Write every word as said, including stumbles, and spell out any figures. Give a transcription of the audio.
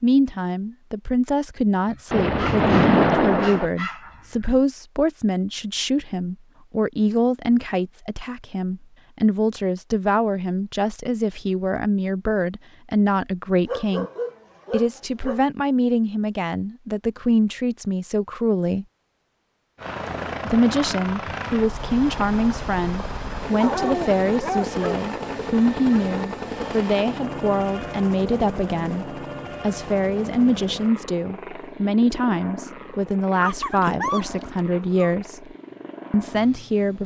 Meantime, the princess could not sleep for thinking of her bluebird. Suppose sportsmen should shoot him, or eagles and kites attack him, and vultures devour him just as if he were a mere bird and not a great king. It is to prevent my meeting him again that the queen treats me so cruelly." The magician, who was King Charming's friend, went to the fairy Soussio, whom he knew, for they had quarreled and made it up again, as fairies and magicians do, many times within the last five or six hundred years, and sent here